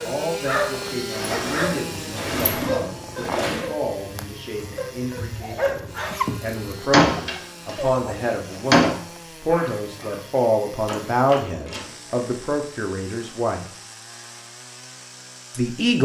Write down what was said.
All that was taken immediately from fall in the shape of imprecations and reproaches upon the head of the woman. Porthos let fall upon the bowed head of the procurator's wife. The eagle